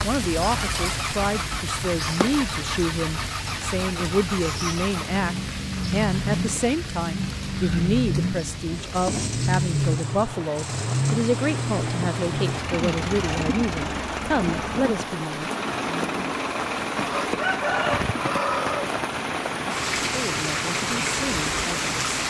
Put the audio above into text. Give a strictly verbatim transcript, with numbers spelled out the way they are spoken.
One of the officers tried to persuade me to shoot him, saying it would be a humane act, and at the same time, give me the prestige of having killed a buffalo. It is a great fault to have no hate for what is really unusual. Come, let us be married. There is nothing to be seen, as